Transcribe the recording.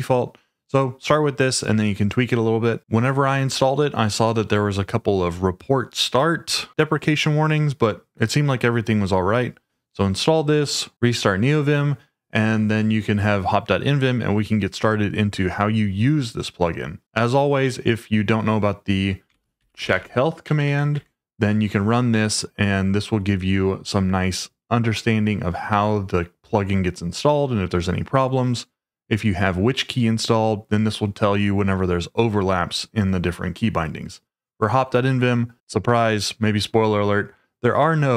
default. So start with this and then you can tweak it a little bit. Whenever I installed it, I saw that there was a couple of report start deprecation warnings, but it seemed like everything was all right. So install this, restart NeoVim, and then you can have hop.envim and we can get started into how you use this plugin. As always, if you don't know about the check health command, then you can run this and this will give you some nice understanding of how the plugin gets installed and if there's any problems. If you have which key installed, then this will tell you whenever there's overlaps in the different key bindings. For hop.envim, surprise, maybe spoiler alert, there are no